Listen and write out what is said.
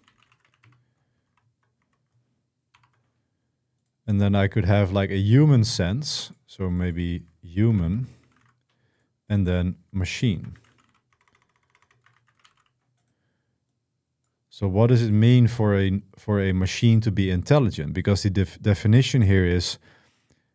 And then I could have like a human sense. So maybe human and then machine. So what does it mean for a machine to be intelligent? Because the definition here is